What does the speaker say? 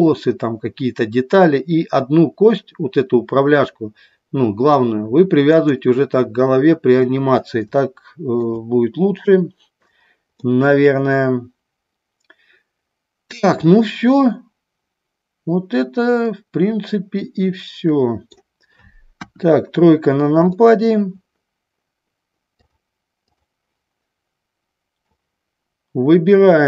волосы, там какие-то детали, и одну кость, вот эту управляшку, ну, главную, вы привязываете уже так к голове при анимации. Так будет лучше, наверное. Так, ну все. Вот это, в принципе, и все. Так, тройка на нампаде. Выбираем.